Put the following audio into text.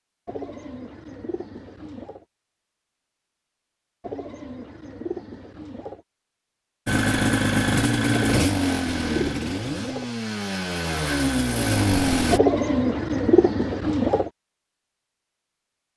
(no speech)